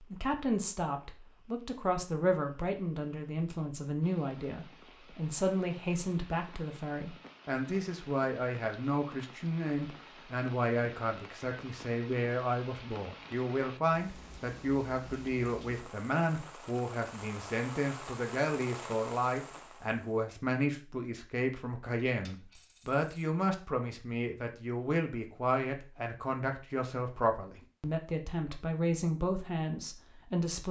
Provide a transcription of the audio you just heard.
The captain stopped, looked across the river, brightened under the influence of a new idea, and suddenly hastened back to the ferry. And this is why I have no Christian name, and why I can't exactly say where I was born. You will find that you have to deal with the man who has been sentenced to the galleys for life and who has managed to escape from Cayenne. But you must promise me that you will be quiet and conduct yourself properly. Met the attempt by raising both hands and displaying